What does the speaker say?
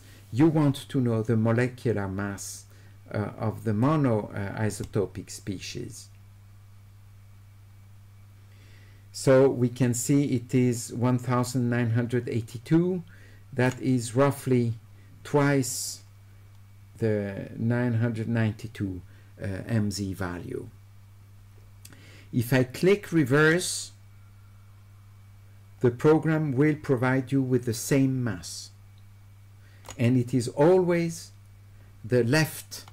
You want to know the molecular mass of the monoisotopic species. So we can see it is 1982. That is roughly twice the 992 MZ value. If I click reverse, the program will provide you with the same mass. And it is always the left